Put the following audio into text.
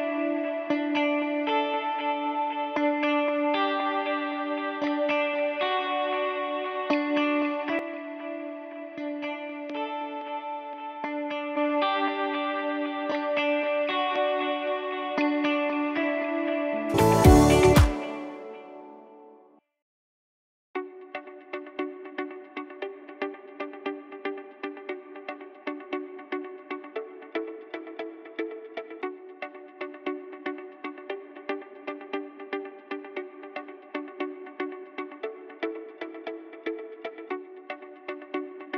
(no speech)